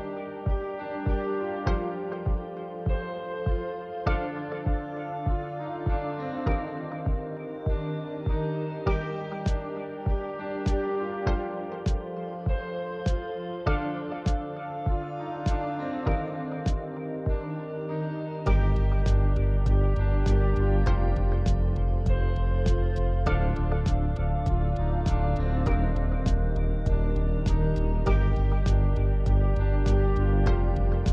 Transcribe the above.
(no speech)